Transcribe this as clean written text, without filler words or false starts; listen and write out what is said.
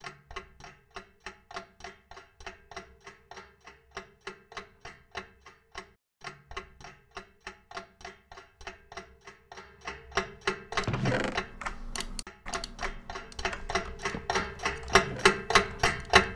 (no speech)